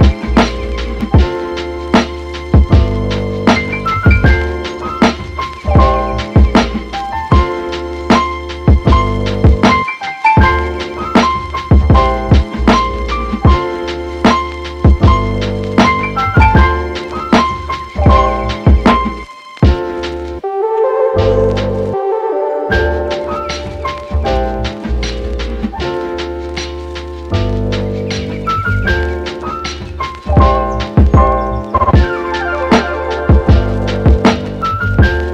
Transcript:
(no speech)